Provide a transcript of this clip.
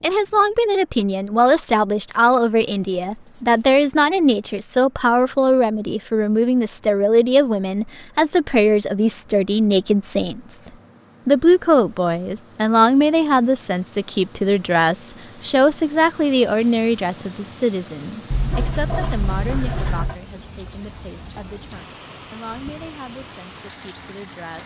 It has long been an opinion well established all over India that there is not in nature so powerful a remedy for removing the sterility of women as the prayers of these sturdy naked saints. The Blue Coat Boys, and long may they have the sense to keep to their dress, show us exactly the ordinary dress of the citizens, except that the modern knickerbocker has taken the place of the trunk, and long may they have the sense to keep to their dress,